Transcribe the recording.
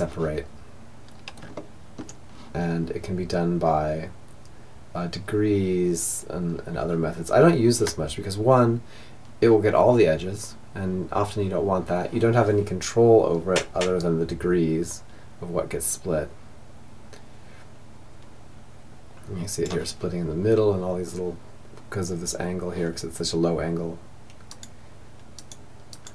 separate. And it can be done by degrees and other methods. I don't use this much because, one, it will get all the edges, and often you don't want that. You don't have any control over it other than the degrees of what gets split. And you see it here splitting in the middle and all these little, because of this angle here, because it's such a low angle.